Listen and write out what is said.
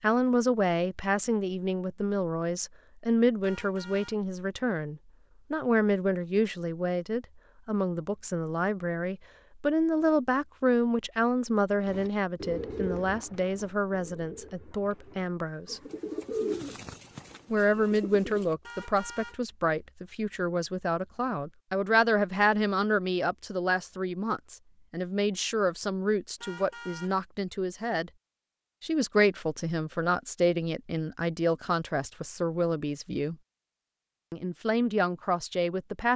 Alan was away, passing the evening with the Milroys, and Midwinter was waiting his return. Not where Midwinter usually waited, among the books in the library, but in the little back room which Alan's mother had inhabited in the last days of her residence at Thorpe Ambrose. Wherever Midwinter looked, the prospect was bright, the future was without a cloud. "I would rather have had him under me up to the last 3 months, and have made sure of some roots to what is knocked into his head." She was grateful to him for not stating it in ideal contrast with Sir Willoughby's view. Inflamed young Crossjay with the passion